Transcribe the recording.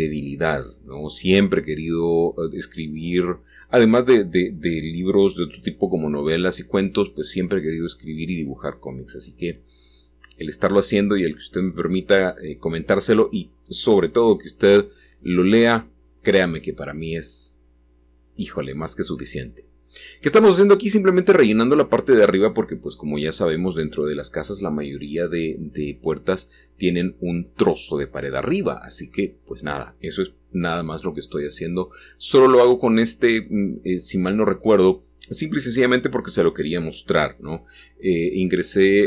debilidad, ¿no? Siempre he querido escribir, además de libros de otro tipo como novelas y cuentos, pues siempre he querido escribir y dibujar cómics. Así que el estarlo haciendo y el que usted me permita comentárselo y sobre todo que usted lo lea, créame que para mí es, híjole, más que suficiente. ¿Qué estamos haciendo aquí? Simplemente rellenando la parte de arriba porque, pues como ya sabemos, dentro de las casas la mayoría de puertas tienen un trozo de pared arriba. Así que, pues nada, eso es nada más lo que estoy haciendo. Solo lo hago con si mal no recuerdo, simple y sencillamente porque se lo quería mostrar, ¿no? Ingresé